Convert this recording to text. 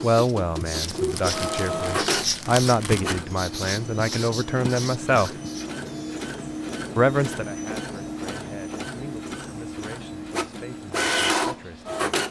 Well, well, man, said the doctor cheerfully. I am not bigoted to my plans, and I can overturn them myself. The reverence that I had for his great head was mingled with commiseration for his faith in the interest.